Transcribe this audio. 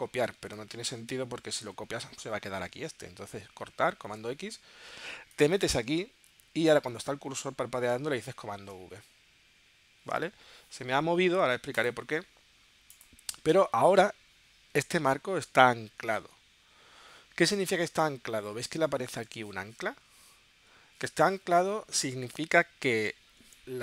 copiar, pero no tiene sentido porque si lo copias se va a quedar aquí Entonces, cortar, comando X, te metes aquí y ahora cuando está el cursor parpadeando le dices comando V. ¿Vale? Se me ha movido, ahora explicaré por qué. Pero ahora este marco está anclado. ¿Qué significa que está anclado? ¿Veis que le aparece aquí un ancla? Que está anclado significa que